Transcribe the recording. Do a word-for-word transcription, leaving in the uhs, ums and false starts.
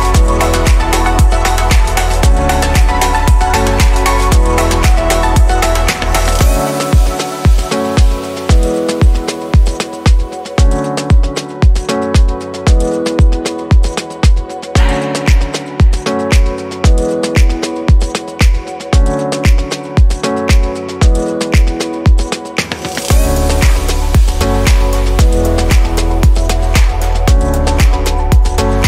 (no speech)